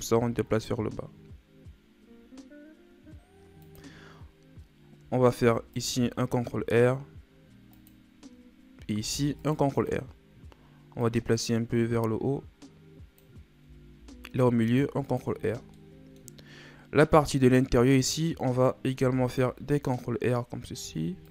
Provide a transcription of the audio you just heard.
ça on déplace vers le bas. On va faire ici un CTRL R et ici un CTRL R. On va déplacer un peu vers le haut. Là au milieu, un CTRL R. La partie de l'intérieur ici, on va également faire des CTRL R comme ceci.